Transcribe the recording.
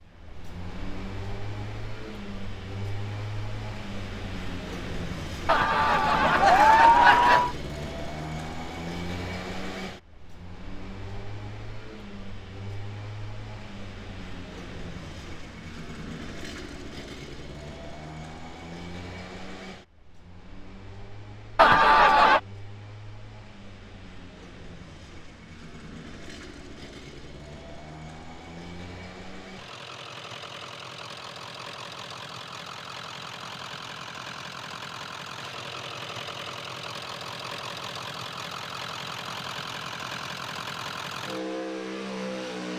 (no speech)